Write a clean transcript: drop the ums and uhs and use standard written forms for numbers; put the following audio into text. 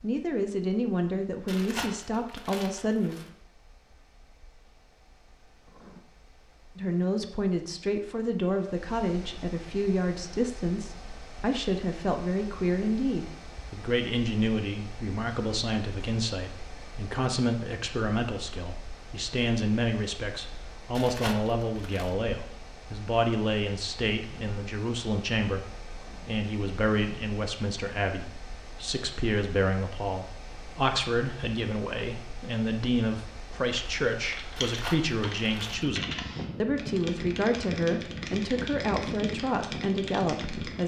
Neither is it any wonder that when Missy stopped almost suddenly, her nose pointed straight for the door of the cottage at a few yards' distance, I should have felt very queer indeed. With great ingenuity, remarkable scientific insight, and consummate experimental skill, he stands in many respects almost on a level with Galileo. His body lay in state in the Jerusalem chamber, and he was buried in Westminster Abbey, 6 piers bearing the pall. Oxford had given way, and the Dean of Christ Church was a creature of Jane's choosing. Liberty with regard to her, and took her out for a trot and a gallop, as